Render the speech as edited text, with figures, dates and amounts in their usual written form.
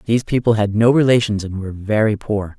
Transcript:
These people had no relations and were very poor.